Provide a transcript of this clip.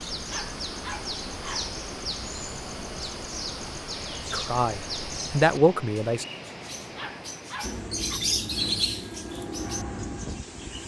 Cry. And that woke me, and I